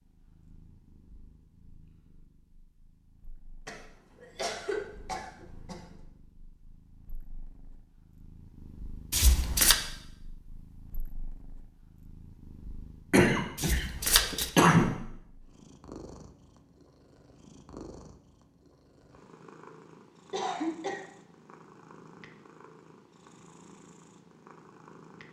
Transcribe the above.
(no speech)